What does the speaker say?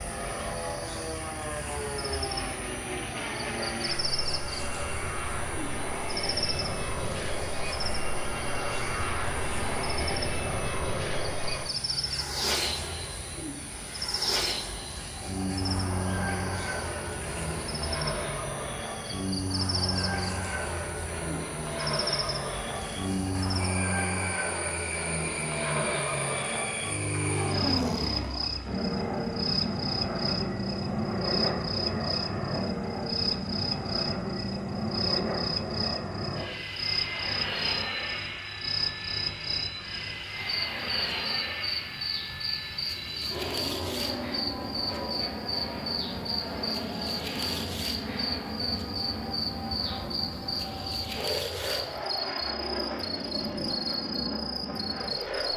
(no speech)